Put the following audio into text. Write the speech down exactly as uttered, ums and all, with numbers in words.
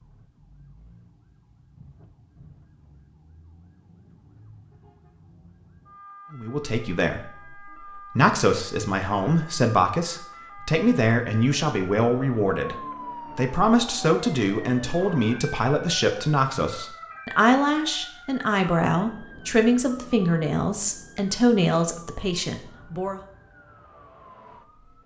We will take you there. Naxos is my home, said Bacchus. Take me there, and you shall be well rewarded. They promised so to do, and told me to pilot the ship to Naxos. An eyelash, an eyebrow, trimmings of the fingernails, and toenails of the patient bore